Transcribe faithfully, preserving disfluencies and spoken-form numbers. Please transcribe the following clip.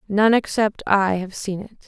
None except I have seen it.